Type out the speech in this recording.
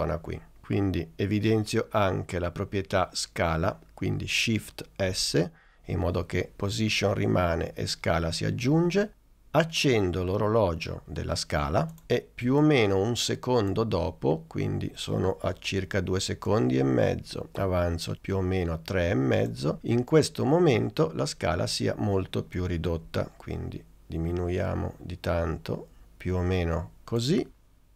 zona qui. Quindi evidenzio anche la proprietà scala, quindi Shift S, in modo che position rimane e scala si aggiunge. Accendo l'orologio della scala e più o meno un secondo dopo, quindi sono a circa 2 secondi e mezzo, avanzo più o meno a 3 e mezzo, in questo momento la scala sia molto più ridotta, quindi diminuiamo di tanto, più o meno così.